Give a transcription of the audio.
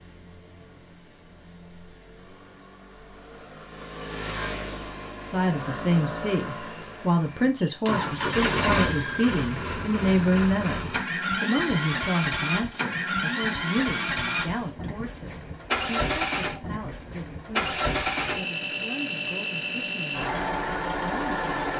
side of the same sea, while the prince's horse was still quietly feeding in the neighboring meadow. The moment he saw his master, the horse whinnied and galloped towards him. He asked that the palace stood between them, where the splendid golden fishing nets